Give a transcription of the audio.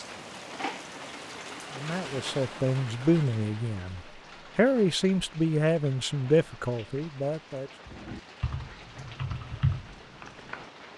And that will set things booming again. Harry seems to be having some difficulty, but that's...